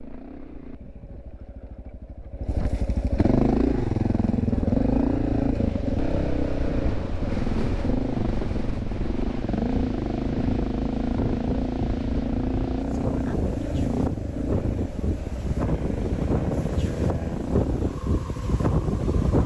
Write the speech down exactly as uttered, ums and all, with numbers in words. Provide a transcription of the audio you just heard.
(no speech)